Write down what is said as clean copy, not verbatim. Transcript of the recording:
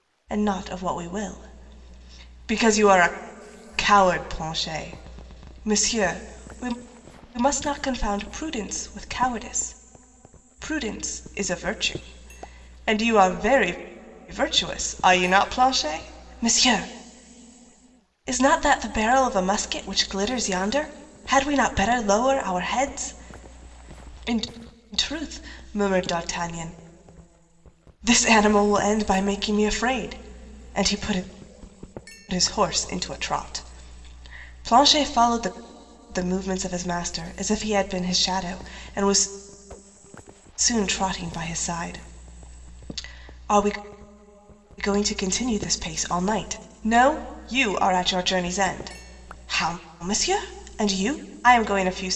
and not of what we will. Because you are a coward, Planchet. Monsieur, we must not confound prudence with cowardice. Prudence is a virtue. And you are very virtuous, are you not, Planchet? Monsieur, is not that the barrel of a musket which glitters yonder? Had we not better lower our heads? In truth, murmured D'Artagnan, this animal will end by making me afraid. And he put his horse into a trot. Planchet followed the movements of his master as if he had been his shadow, and was soon trotting by his side. Are we going to continue this pace all night? No, you are at your journey's end. How, monsieur? And you? I am going a few